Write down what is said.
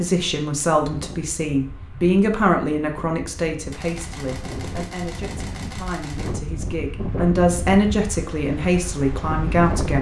Physician was seldom to be seen, being apparently in a chronic state of hastily and energetically climbing into his gig, and as energetically and hastily climbing out again.